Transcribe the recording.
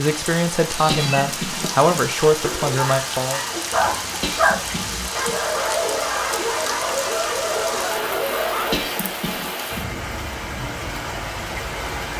His experience had taught him that, however short the plunder might fall,